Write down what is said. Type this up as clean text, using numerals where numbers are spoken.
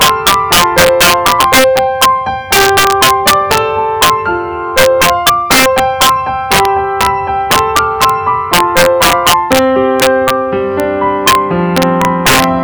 (no speech)